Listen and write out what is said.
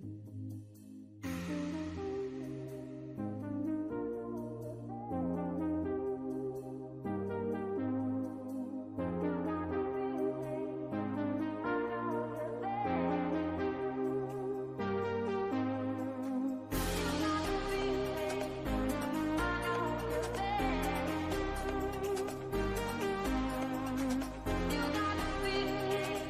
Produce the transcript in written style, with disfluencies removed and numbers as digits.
(no speech)